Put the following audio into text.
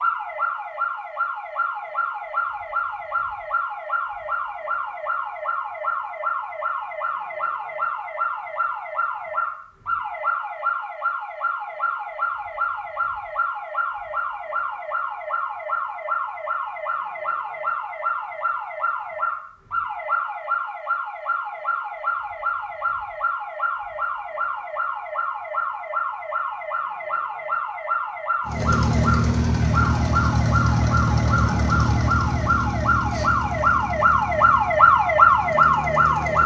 (no speech)